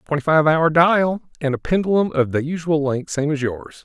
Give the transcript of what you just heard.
25-hour dial, and a pendulum of the usual length, same as yours.